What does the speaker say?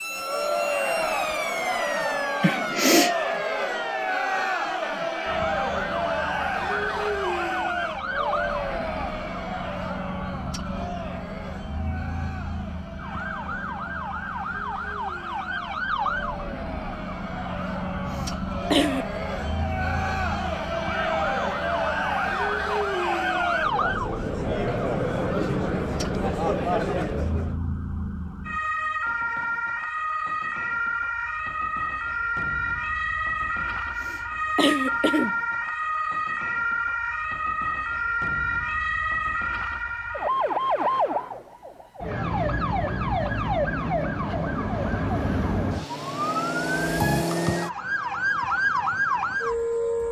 (no speech)